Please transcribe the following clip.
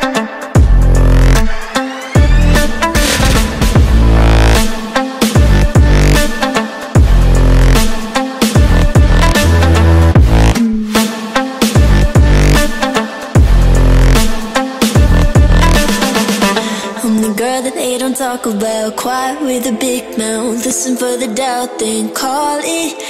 Talk about, quiet with a big mouth, listen for the doubt, then call it.